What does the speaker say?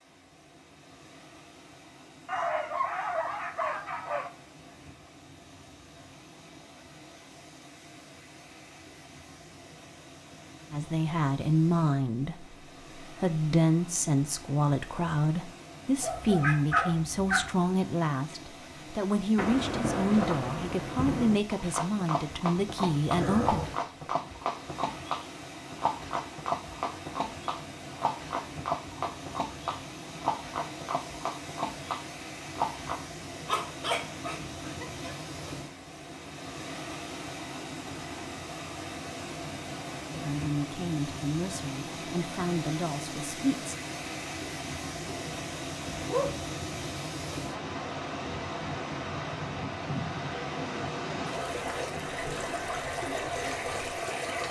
As they had in mind a dense and squalid crowd, this feeling became so strong at last that when he reached his own door, he could hardly make up his mind to turn the key and open it. When he came into the nursery and found the dolls with sweets,